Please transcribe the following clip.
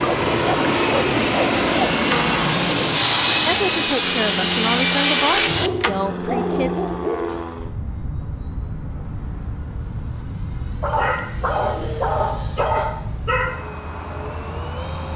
I think he takes care of us. You want to return the bar? Don't pretend.